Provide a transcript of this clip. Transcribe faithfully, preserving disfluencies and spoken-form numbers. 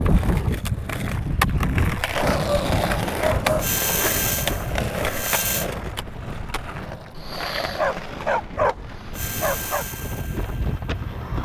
(no speech)